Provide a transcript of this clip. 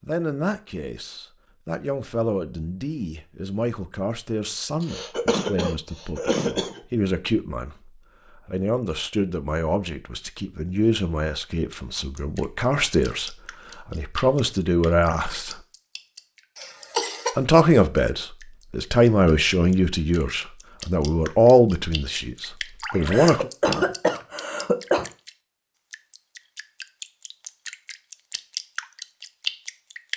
Then in that case, that young fellow at Dundee is Michael Carstairs' son," exclaimed Mr. Portlethorpe. He was a 'cute man, and he understood that my object was to keep the news of my escape from Sir Gilbert Carstairs, and he promised to do what I asked. "And talking of beds, it's time I was showing you to yours, and that we were all between the sheets. It was 1 o'clock.